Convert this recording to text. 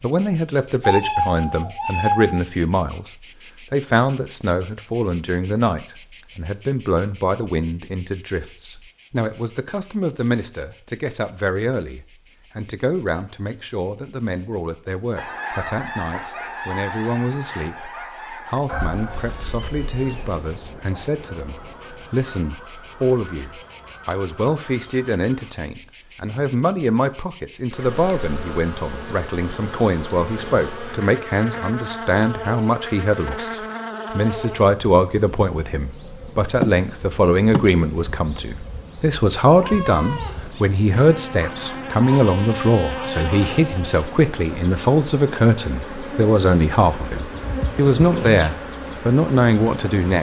But when they had left the village behind them and had ridden a few miles, they found that snow had fallen during the night and had been blown by the wind into drifts. Now it was the custom of the minister to get up very early and to go round to make sure that the men were all at their work. But at night, when everyone was asleep, Halfman crept softly to his brothers and said to them, "Listen, all of you, I was well feasted and entertained, and I have money in my pockets into the bargain," he went on, rattling some coins while he spoke, to make Hans understand how much he had lost. The minister tried to argue the point with him, but at length the following agreement was come to. This was hardly done when he heard steps coming along the floor, so he hid himself quickly in the folds of a curtain. There was only half of him. He was not there, but not knowing what to do next,